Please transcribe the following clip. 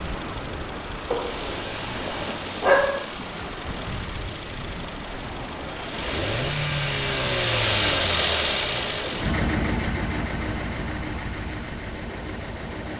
(no speech)